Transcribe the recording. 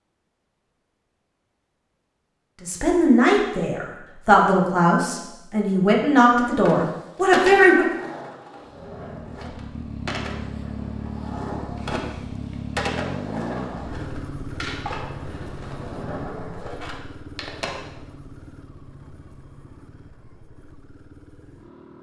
To spend the night there, thought Little Klaus, and he went and knocked at the door. What a very...